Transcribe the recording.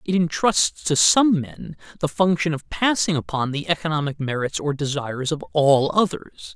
It entrusts to some men the function of passing upon the economic merits or desires of all others.